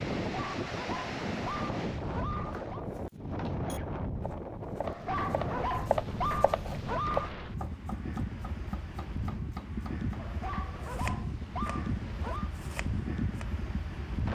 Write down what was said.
(no speech)